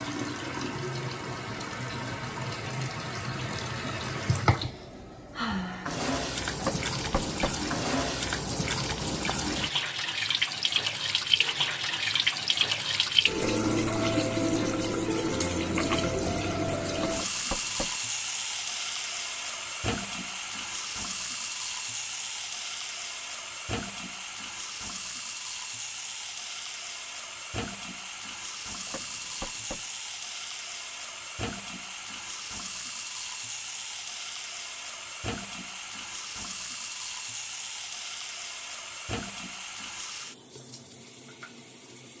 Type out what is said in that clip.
(no speech)